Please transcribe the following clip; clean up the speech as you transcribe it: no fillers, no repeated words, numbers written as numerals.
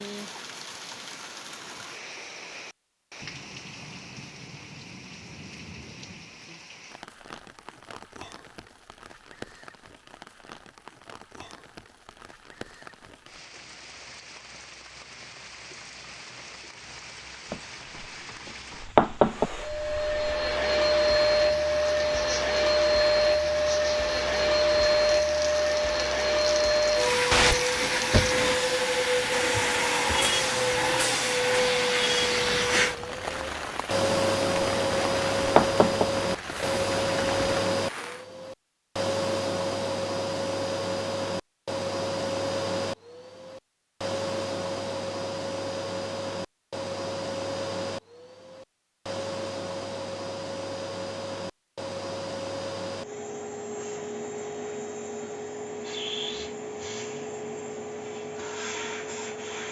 (no speech)